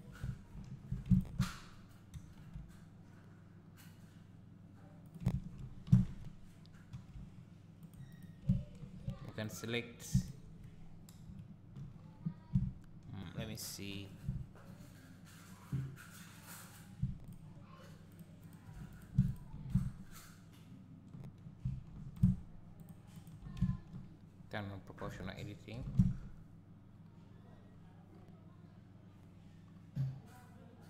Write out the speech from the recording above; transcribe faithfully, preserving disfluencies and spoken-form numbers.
You can select, mm, let me see, turn on proportional editing.